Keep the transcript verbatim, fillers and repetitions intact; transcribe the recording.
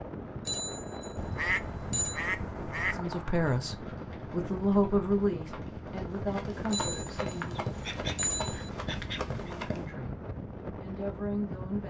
Citizens of Paris, with little hope of relief, and without the comfort of seeing his wife in my country, endeavoring, though in